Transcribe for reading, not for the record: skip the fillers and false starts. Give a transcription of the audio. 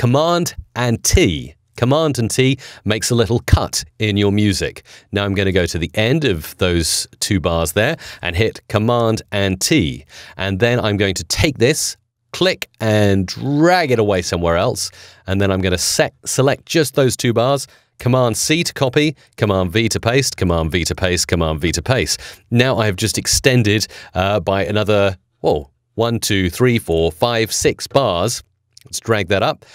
Command and T. Command and T makes a little cut in your music. Now I'm going to go to the end of those 2 bars there and hit Command and T. And then I'm going to take this, click and drag it away somewhere else. And then I'm going to select just those 2 bars. Command C to copy, Command V to paste, Command V to paste, Command V to paste. Now I have just extended by another 1, 2, 3, 4, 5, 6 bars. Let's drag that up.